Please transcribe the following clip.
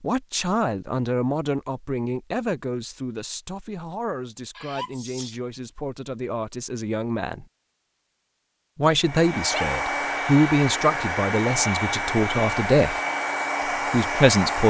What child under a modern upbringing ever goes through the stuffy horrors described in James Joyce's Portrait of the Artist as a young man? Why should they be spared? Who will be instructed by the lessons which are taught after death? Whose presence